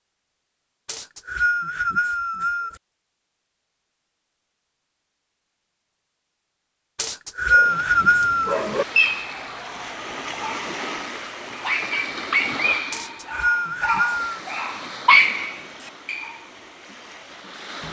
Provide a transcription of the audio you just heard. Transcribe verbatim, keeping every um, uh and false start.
(no speech)